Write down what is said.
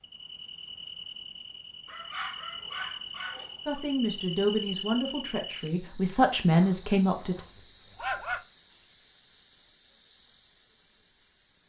Discussing Mr. Daubeny's wonderful treachery with such men as came up to